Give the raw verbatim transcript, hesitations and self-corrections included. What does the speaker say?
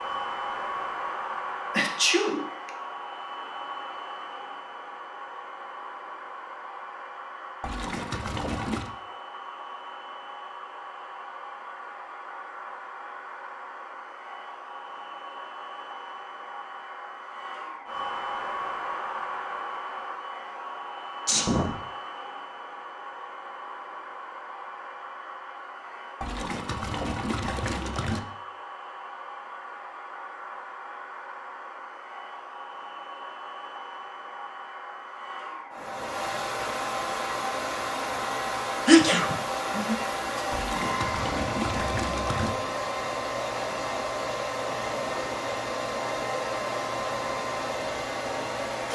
Achoo!